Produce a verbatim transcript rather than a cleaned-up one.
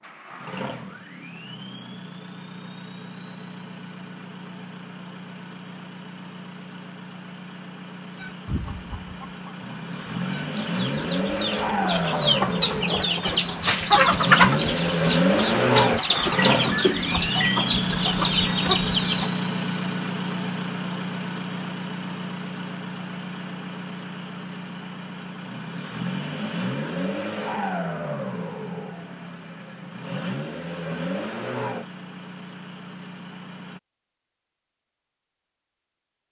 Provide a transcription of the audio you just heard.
(no speech)